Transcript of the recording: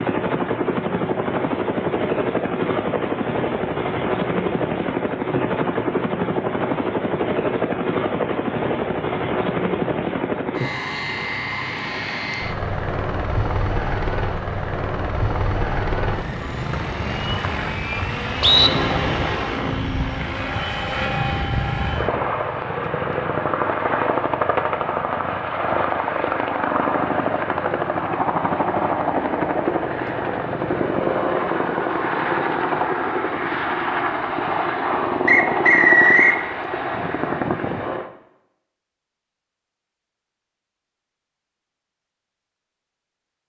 (no speech)